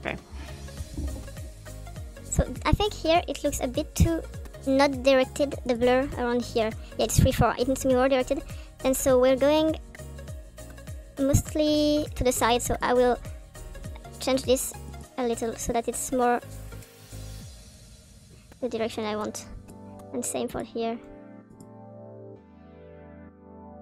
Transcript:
So I think here it looks a bit too not directed, the blur around here. Yeah, it's 3-4. It needs to be more directed. And so we're going mostly to the side, so I will change this a little so that it's more the direction I want. And same for here.